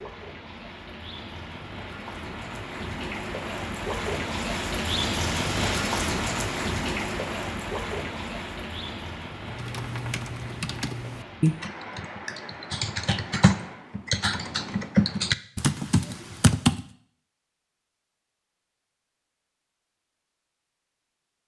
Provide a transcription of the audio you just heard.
(no speech)